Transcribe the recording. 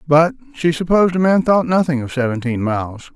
But she supposed a man thought nothing of 17 miles.